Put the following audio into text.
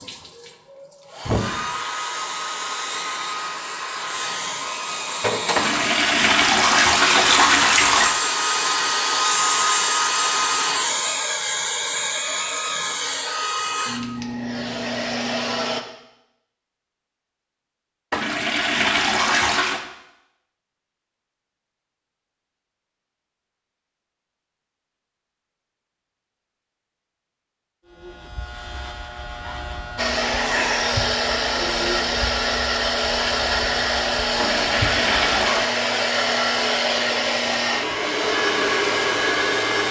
(no speech)